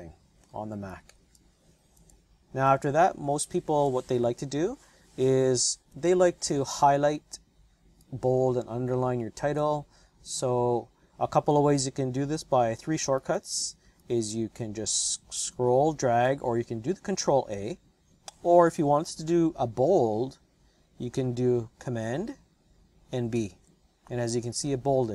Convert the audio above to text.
on the Mac. Now after that, most people, what they like to do is they like to highlight, bold, and underline your title. So a couple of ways you can do this by 3 shortcuts is you can just scroll, drag, or you can do the Control A. Or if you want to do a bold, you can do Command and B. And as you can see, it bolded.